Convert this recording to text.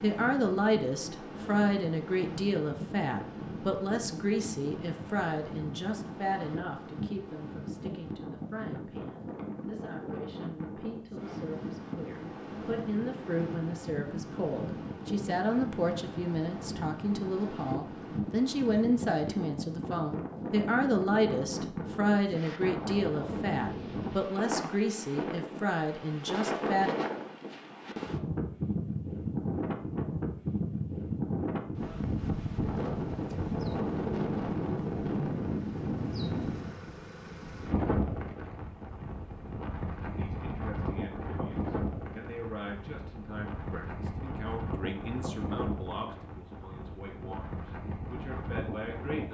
They are the lightest, fried in a great deal of fat, but less greasy if fried in just fat enough to keep them from sticking to the frying pan. This operation repeat till the syrup is clear. Put in the fruit when the syrup is cold. She sat on the porch a few minutes talking to little Paul. Then she went inside to answer the phone. They are the lightest, fried in a great deal of fat, but less greasy if fried in just fat enough. Just in time for breakfast, encountering insurmountable obstacles among its white waters, which are fed by a great